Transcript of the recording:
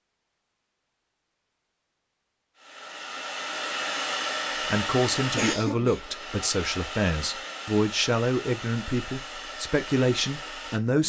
and cause him to be overlooked at social affairs, avoid shallow, ignorant people, speculation, and those